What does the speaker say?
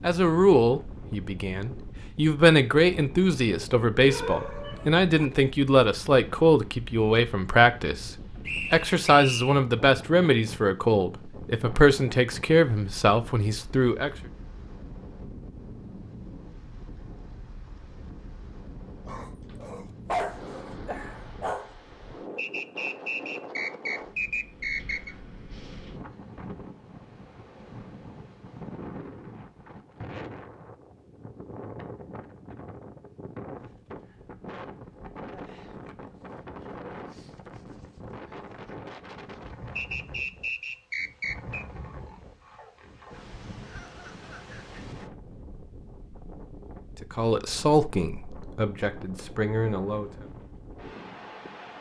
As a rule, he began, you've been a great enthusiast over baseball, and I didn't think you'd let a slight cold keep you away from practice. Exercise is one of the best remedies for a cold. If a person takes care of himself when he's through exercise. To call it sulking, objected Springer in a low tone.